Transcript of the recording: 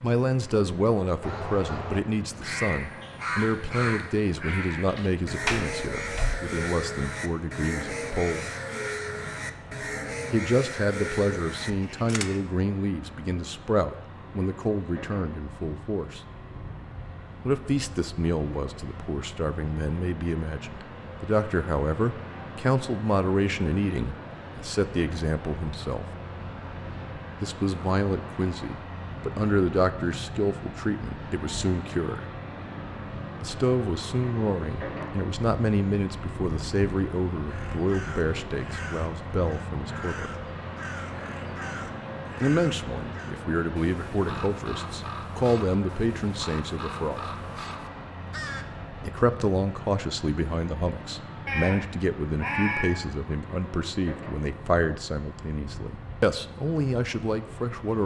My lens does well enough at present, but it needs the sun, and there are plenty of days when he does not make his appearance here, within less than 4 degrees of the pole. He had just had the pleasure of seeing tiny little green leaves begin to sprout when the cold returned in full force. What a feast this meal was to the poor starving men may be imagined. The doctor, however, counseled moderation in eating and set the example himself. This was violent quinsy, but under the doctor's skillful treatment, it was soon cured. The stove was soon roaring, and it was not many minutes before the savory odor of broiled bear steaks roused Bell from his torpor. An immense one, if we are to believe horticulturists, call them the patron saints of the frog. They crept along cautiously behind the hummocks, and managed to get within a few paces of him unperceived when they fired simultaneously. Yes, only I should like fresh water